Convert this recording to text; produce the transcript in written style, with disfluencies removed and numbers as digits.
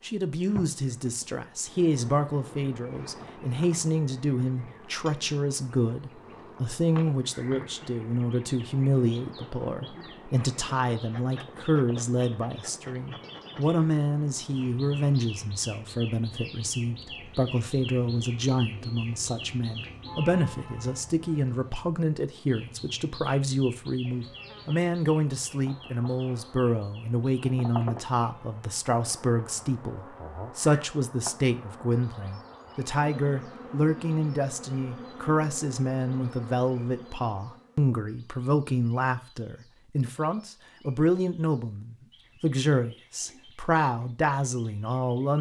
She had abused his distress, his Barkilphedro's, in hastening to do him treacherous good, a thing which the rich do in order to humiliate the poor, and to tie them like curs led by a string. What a man is he who revenges himself for a benefit received. Barkilphedro was a giant among such men. A benefit is a sticky and repugnant adherence which deprives you of free movement. A man going to sleep in a mole's burrow and awakening on the top of the Strasbourg steeple. Such was the state of Gwynplaine. The tiger, lurking in destiny, caresses man with a velvet paw, hungry, provoking laughter. In front, a brilliant nobleman, luxurious, proud, dazzling, all